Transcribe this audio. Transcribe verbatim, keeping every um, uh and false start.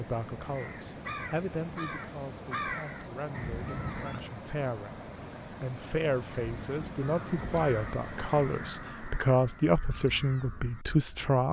darker colors, evidently because they can't render the complexion fairer, and fair faces do not require dark colors, because the opposition would be too strong.